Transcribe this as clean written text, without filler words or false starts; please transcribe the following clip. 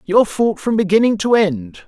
Your fault from beginning to end.